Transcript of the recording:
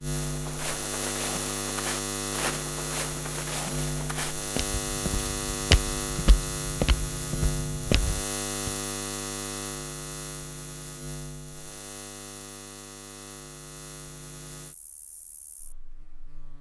(no speech)